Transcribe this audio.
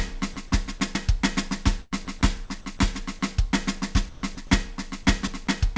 (no speech)